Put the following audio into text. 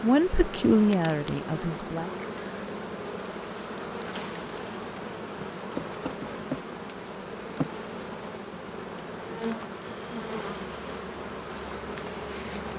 One peculiarity of his black